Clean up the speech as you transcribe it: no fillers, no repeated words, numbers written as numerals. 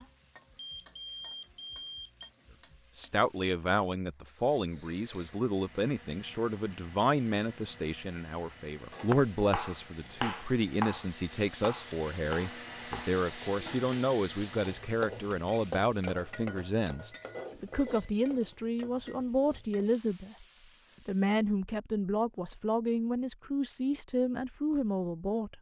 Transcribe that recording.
stoutly avowing that the falling breeze was little if anything short of a divine manifestation in our favor. Lord bless us for the two pretty innocents he takes us for, Harry. But there, of course, you don't know as we've got his character and all about him at our fingers' ends. The cook of the Industry was on board the Elizabeth, the man whom Captain Blogg was flogging when his crew seized him and threw him overboard.